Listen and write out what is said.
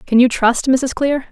Can you trust Mrs. Clear?